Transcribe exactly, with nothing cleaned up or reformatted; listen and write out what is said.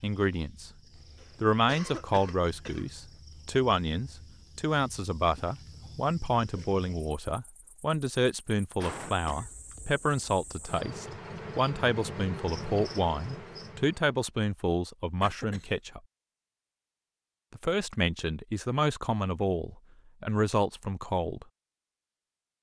Ingredients: the remains of cold roast goose, two onions, two ounces of butter, one pint of boiling water, one dessert spoonful of flour, pepper and salt to taste, one tablespoonful of port wine, two tablespoonfuls of mushroom ketchup. The first mentioned is the most common of all and results from cold.